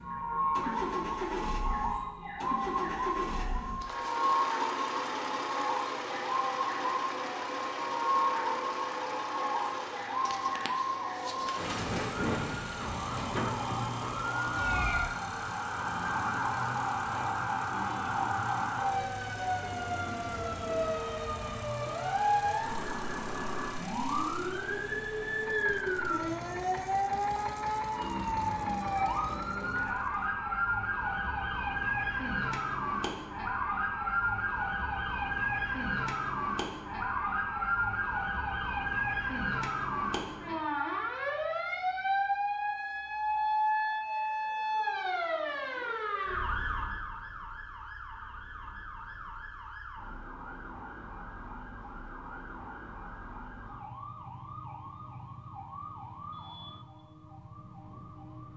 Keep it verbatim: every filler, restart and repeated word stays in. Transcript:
(no speech)